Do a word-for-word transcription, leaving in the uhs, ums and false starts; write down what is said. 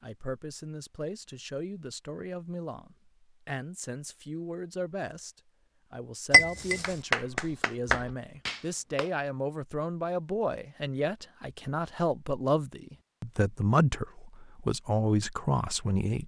I purpose in this place to show you the story of Milan, and since few words are best, I will set out the adventure as briefly as I may. This day I am overthrown by a boy, and yet I cannot help but love thee. That the mud turtle was always cross when he ate.